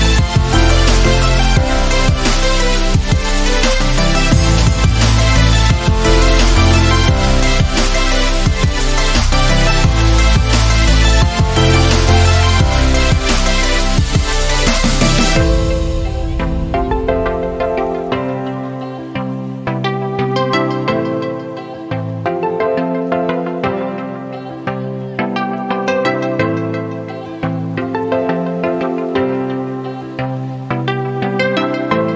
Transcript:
(no speech)